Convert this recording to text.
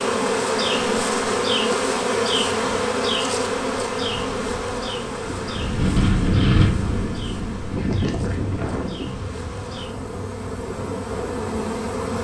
(no speech)